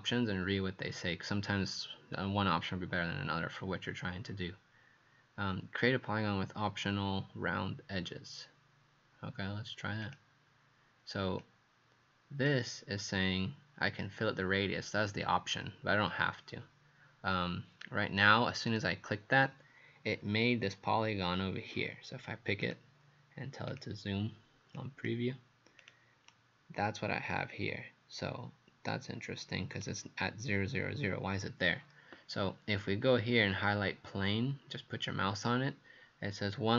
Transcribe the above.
options and read what they say. Sometimes one option will be better than another for what you're trying to do. Create a polygon with optional round edges. Okay, let's try that. So this is saying I can fill out the radius. That's the option, but I don't have to. Right now, as soon as I click that, it made this polygon over here. So if I pick it and tell it to zoom on preview, that's what I have here. So that's interesting because it's at 0, 0, 0. Why is it there? So if we go here and highlight plane, just put your mouse on it, it says one